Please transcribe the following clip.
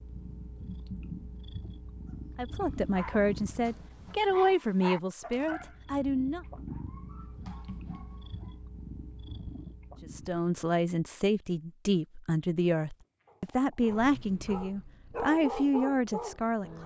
I plucked at my courage and said, "Get away from me, evil spirit. I do not." Stones lies in safety deep under the earth. If that be lacking to you, buy a few yards of scarlet.